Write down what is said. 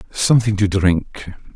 Something to drink.